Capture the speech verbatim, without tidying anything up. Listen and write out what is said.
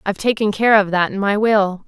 I've taken care of that in my will.